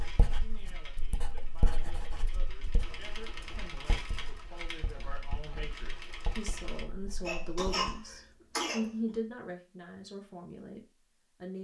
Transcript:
His soul and the soul of the wilderness, something he did not recognize or formulate, a name